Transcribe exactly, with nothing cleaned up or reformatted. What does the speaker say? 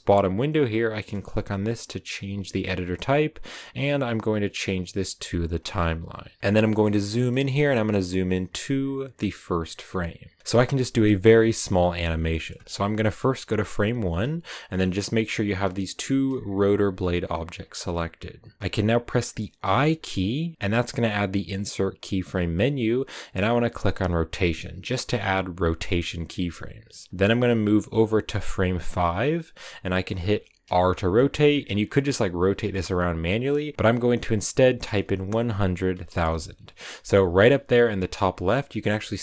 bottom window here, I can click on this to change the editor type, and I'm going to change this to the timeline. And then I'm going to zoom in here, and I'm going to zoom in to the first frame. So I can just do a very small animation. So I'm going to first go to frame one, and then just make sure you have these two rotor blade objects selected. I can now press the I key, and that's going to add the insert keyframe menu, and I want to click on rotation just to add rotation keyframes. Then I'm going to move over to frame five, and I can hit R to rotate, and you could just like rotate this around manually, but I'm going to instead type in one hundred thousand. So right up there in the top left, you can actually